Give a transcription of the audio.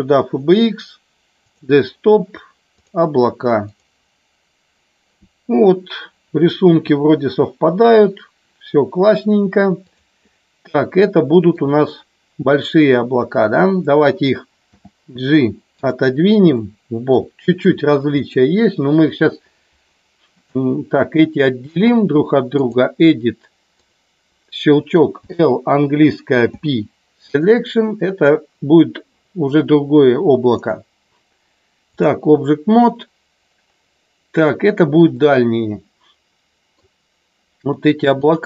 Сюда FBX, десктоп, облака. Вот, рисунки вроде совпадают. Все классненько. Так, это будут у нас большие облака, да? Давайте их G отодвинем в бок. Чуть-чуть различия есть, но мы их сейчас так, эти отделим друг от друга. Edit, щелчок L, английская P, Selection. Это будет уже другое облако. Так, Object Mode. Так, это будут дальние. Вот эти облака.